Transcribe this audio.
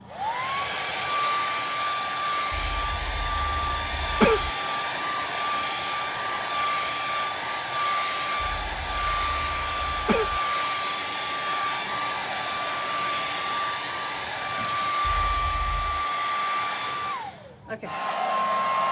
Okay.